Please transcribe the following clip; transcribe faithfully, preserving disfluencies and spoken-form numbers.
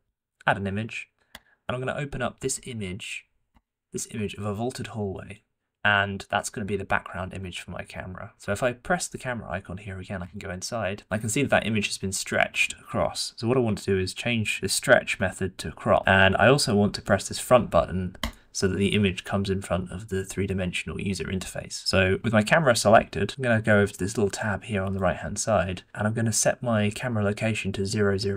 add an image, and I'm going to open up this image, this image of a vaulted hallway, and that's going to be the background image for my camera. So if I press the camera icon here again, I can go inside. I can see that that image has been stretched across. So what I want to do is change the stretch method to crop, and I also want to press this front button so that the image comes in front of the three-dimensional user interface. So with my camera selected, I'm going to go over to this little tab here on the right hand side, and I'm going to set my camera location to zero zero